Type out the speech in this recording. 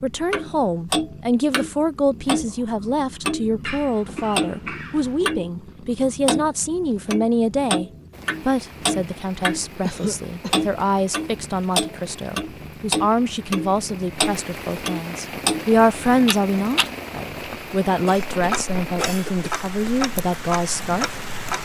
Return home and give the 4 gold pieces you have left to your poor old father, who is weeping because he has not seen you for many a day." "But," said the Countess breathlessly, with her eyes fixed on Monte Cristo, whose arm she convulsively pressed with both hands, "we are friends, are we not? With that light dress and without anything to cover you but that gauze scarf?